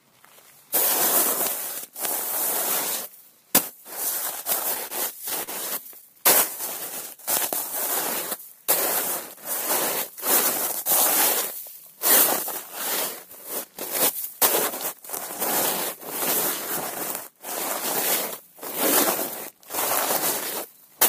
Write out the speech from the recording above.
(no speech)